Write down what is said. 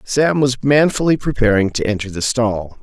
Sam was manfully preparing to enter the stall.